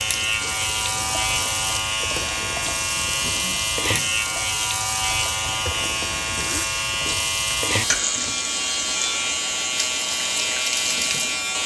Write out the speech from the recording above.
(no speech)